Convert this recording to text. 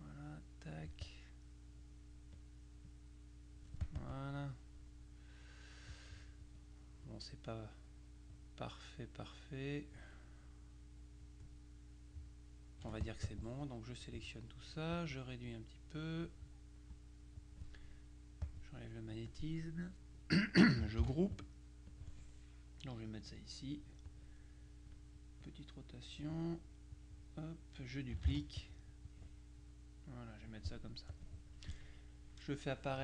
Voilà, tac. Voilà. Bon, c'est pas parfait. On va dire que c'est bon, donc je sélectionne tout ça, je réduis un petit peu. J'enlève le magnétisme. Je groupe. Donc je vais mettre ça ici. Petite rotation. Hop, je duplique. Voilà, je vais mettre ça comme ça. Je fais apparaître